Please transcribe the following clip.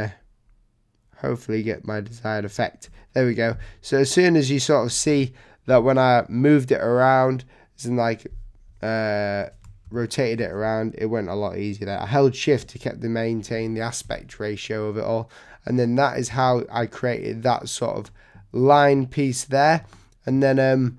hopefully get my desired effect. There we go. So as soon as you sort of see that when I moved it around, as in like rotated it around, it went a lot easier there. I held shift to keep maintain the aspect ratio of it all, and then that is how I created that sort of line piece there. And then